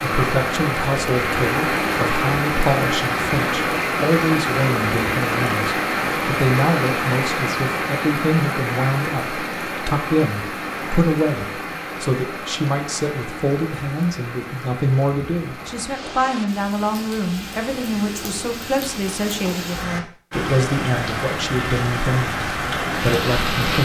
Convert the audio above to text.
Perfection of household care, of high, polishing finish, always reigned in her rooms, but they now looked most as if everything had been wound up, tucked in, put away, so that she might sit with folded hands and with nothing more to do. She swept by him down the long room, everything in which was so closely associated with her. It was the end of what she had been with him, but it left him